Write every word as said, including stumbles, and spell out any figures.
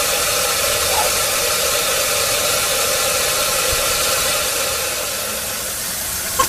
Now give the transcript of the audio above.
(no speech)